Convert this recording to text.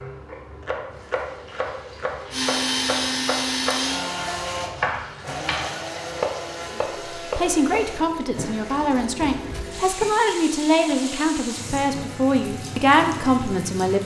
Placing great confidence in your valour and strength, has commanded me to lay the account of his affairs before you. Began with compliments on my liberty